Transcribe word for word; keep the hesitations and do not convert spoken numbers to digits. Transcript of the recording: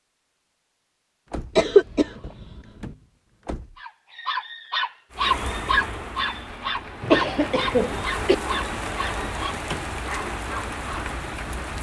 (no speech)